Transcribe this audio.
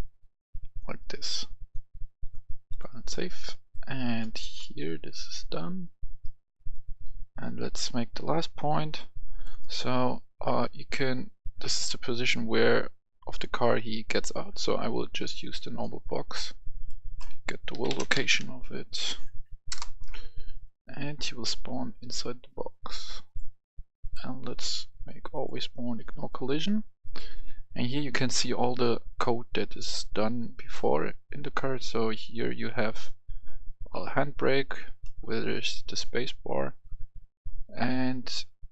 like this. File save, and here this is done. And let's make the last point. So this is the position where of the car he gets out. So I will just use the normal box, get the wheel location of it, and he will spawn inside the box. And let's make always spawn ignore collision. And here you can see all the code that is done before in the car. So here you have a handbrake, where there's the space bar, and